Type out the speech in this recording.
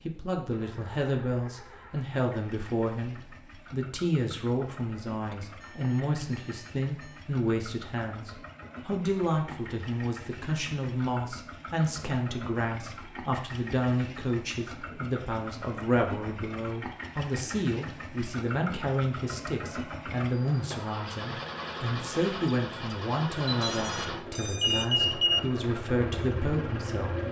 He plucked the little heather bells and held them before him. The tears rolled from his eyes and moistened his thin and wasted hands. How delightful to him was the cushion of moss and scanty grass, after the downy couches of the palace of revelry below. On the seal we see the man carrying his sticks, and the moon surrounds him. And so he went from one to another, till at last he was referred to the Pope himself.